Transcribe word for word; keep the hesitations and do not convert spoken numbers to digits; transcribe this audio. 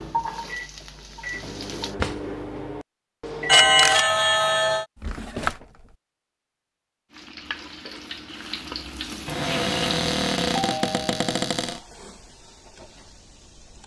(no speech)